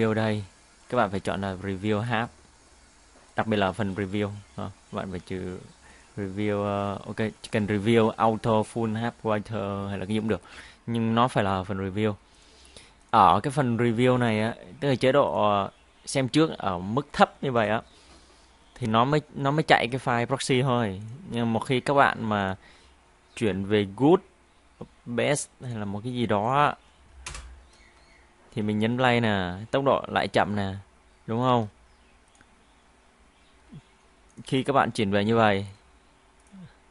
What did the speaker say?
Review đây các bạn phải chọn là Review App, đặc biệt là phần Review. Các bạn phải trừ Review, ok, chỉ cần Review Auto Full App Writer hay là cái gì cũng được, nhưng nó phải là phần Review. Ở cái phần Review này á, tức là chế độ xem trước ở mức thấp như vậy á, thì nó mới chạy cái file proxy thôi. Nhưng một khi các bạn mà chuyển về good, best hay là một cái gì đó thì mình nhấn play nè, tốc độ lại chậm nè, đúng không? Khi các bạn chuyển về như vậy